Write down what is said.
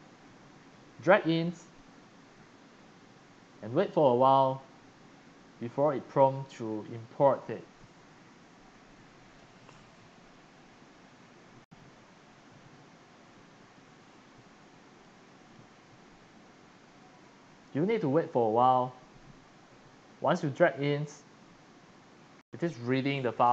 drag in, and wait for a while before it prompts to import it. You need to wait for a while. Once you drag in, it is reading the file.